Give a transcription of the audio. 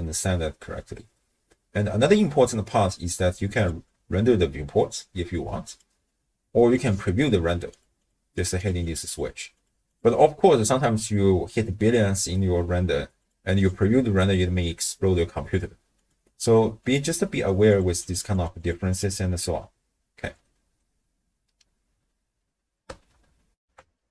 understand that correctly. And another important part is that you can render the viewport if you want, or you can preview the render just hitting this switch. But of course, sometimes you hit billions in your render and you preview the render, it may explode your computer. So just be aware with this kind of differences and so on.